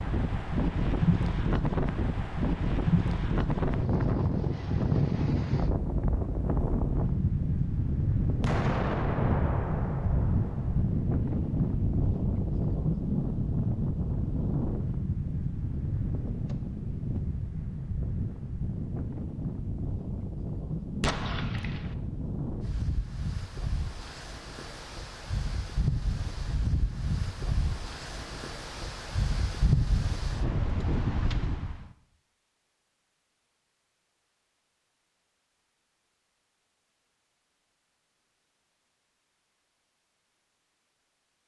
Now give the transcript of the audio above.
(no speech)